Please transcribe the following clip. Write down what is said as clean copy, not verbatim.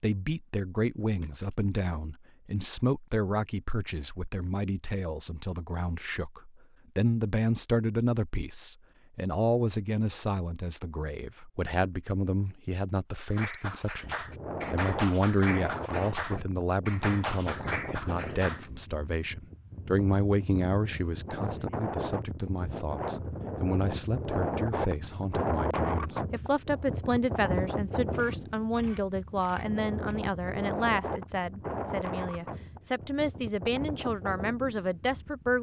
They beat their great wings up and down, and smote their rocky perches with their mighty tails until the ground shook. Then the band started another piece, and all was again as silent as the grave. What had become of them, he had not the faintest conception. They might be wandering yet, lost within the labyrinthine tunnel, if not dead from starvation. During my waking hours, she was constantly the subject of my thoughts, and when I slept, her dear face haunted my dreams. It fluffed up its splendid feathers, and stood first on one gilded claw, and then on the other, and at last it said Amelia, "Septimus, these abandoned children are members of a desperate burglary